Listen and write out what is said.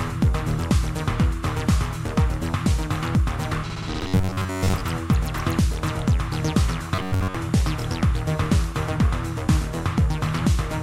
(no speech)